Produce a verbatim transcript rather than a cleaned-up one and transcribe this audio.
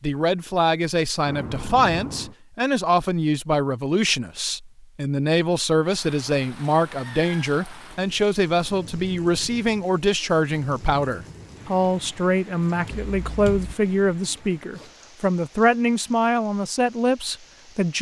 The red flag is a sign of defiance and is often used by revolutionists. In the naval service, it is a mark of danger and shows a vessel to be receiving or discharging her powder. Tall, straight, immaculately clothed figure of the speaker. From the threatening smile on the set lips, the